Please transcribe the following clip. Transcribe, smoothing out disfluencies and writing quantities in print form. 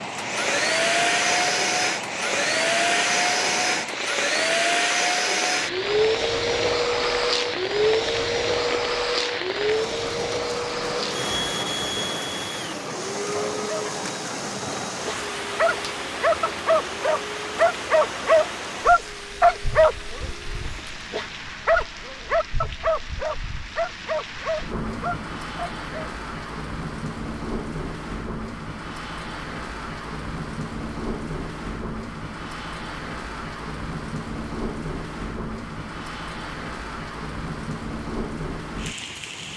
(no speech)